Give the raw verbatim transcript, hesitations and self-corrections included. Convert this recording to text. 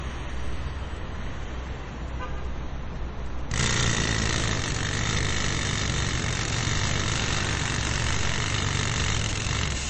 (no speech)